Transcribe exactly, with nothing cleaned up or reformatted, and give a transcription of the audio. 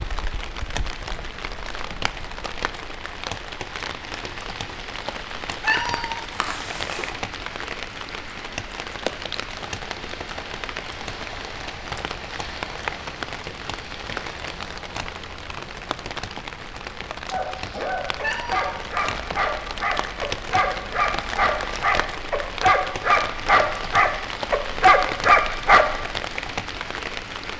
(no speech)